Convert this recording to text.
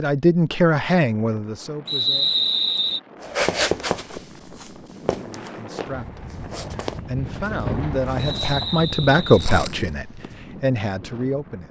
I didn't care a hang whether the soap was in and strapped it, and found that I had packed my tobacco pouch in it and had to reopen it.